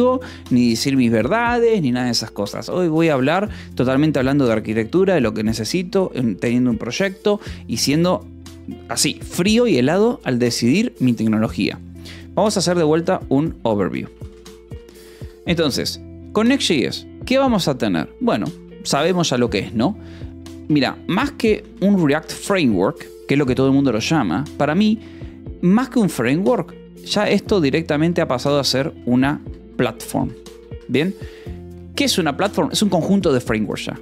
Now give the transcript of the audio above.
ni decir mis verdades, ni nada de esas cosas. Hoy voy a hablar totalmente hablando de arquitectura, de lo que necesito, teniendo un proyecto y siendo así, frío y helado al decidir mi tecnología. Vamos a hacer de vuelta un overview. Entonces, con Next.js, ¿qué vamos a tener? Bueno, sabemos ya lo que es, ¿no? Mira, más que un React Framework, que es lo que todo el mundo lo llama, para mí, más que un framework, ya esto directamente ha pasado a ser una platform. ¿Bien? ¿Qué es una platform? Es un conjunto de frameworks ya.